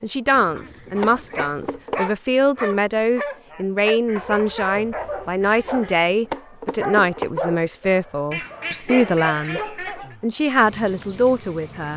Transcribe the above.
And she danced, and must dance, over fields and meadows, in rain and sunshine, by night and day, but at night it was the most fearful, through the land. And she had her little daughter with her,